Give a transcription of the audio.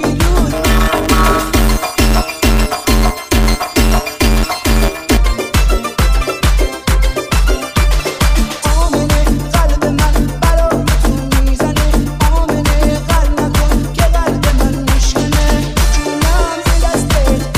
(no speech)